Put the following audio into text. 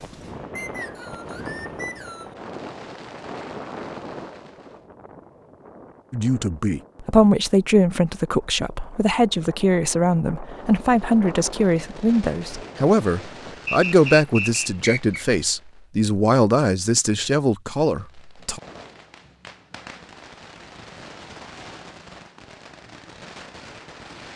Due to B. Upon which they drew in front of the cook shop, with a hedge of the curious around them, and 500 as curious at the windows. However, I'd go back with this dejected face, these wild eyes, this disheveled collar.